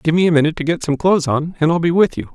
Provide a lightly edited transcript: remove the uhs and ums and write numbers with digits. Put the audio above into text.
Give me a minute to get some clothes on, and I'll be with you.